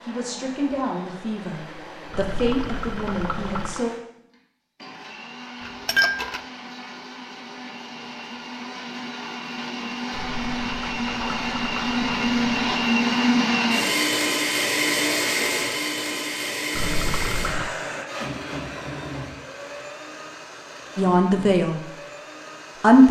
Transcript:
He was stricken down with fever. The fate of the woman he had so... Beyond the veil.